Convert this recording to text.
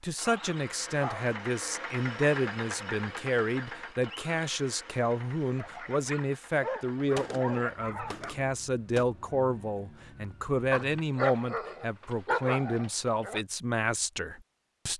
To such an extent had this indebtedness been carried that Cassius Calhoun was in effect the real owner of Casa del Corvo and could at any moment have proclaimed himself its master.